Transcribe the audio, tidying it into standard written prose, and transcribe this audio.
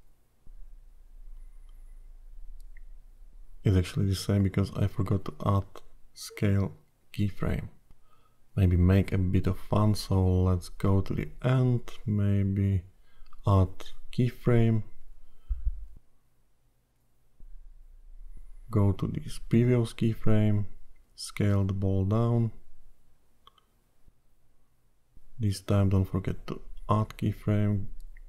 is actually the same because I forgot to add scale keyframe. Maybe make a bit of fun, so let's go to the end, maybe add keyframe, go to this previous keyframe, scale the ball down. This time don't forget to add keyframe,